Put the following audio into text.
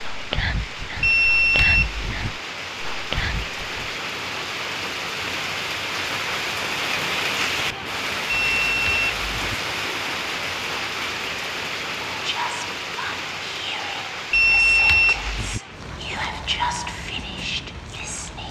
(no speech)